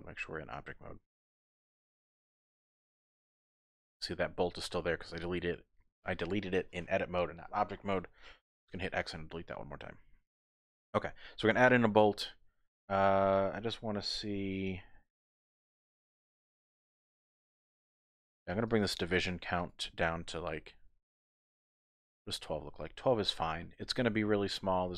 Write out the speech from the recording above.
Make sure we're in object mode. See, that bolt is still there because I deleted it. I deleted it in edit mode and not object mode. I'm gonna hit X and delete that one more time. Okay, so we're gonna add in a bolt. I just want to see. I'm gonna bring this division count down to like. What does 12 look like? 12 is fine. It's gonna be really small.